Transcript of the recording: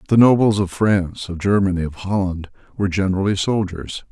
The nobles of France, of Germany, of Holland were generally soldiers.